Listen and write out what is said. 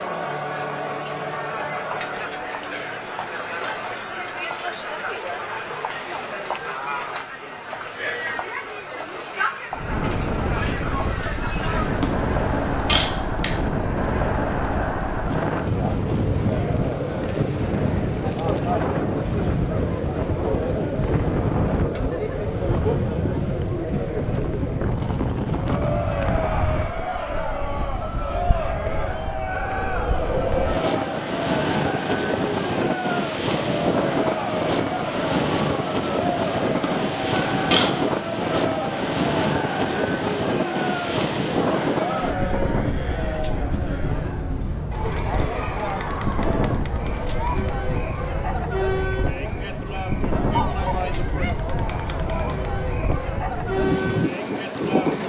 (no speech)